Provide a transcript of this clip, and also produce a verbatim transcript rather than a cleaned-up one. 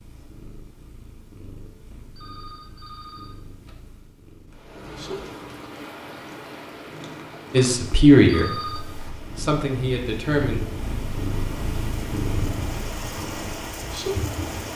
His superior, something he had determined.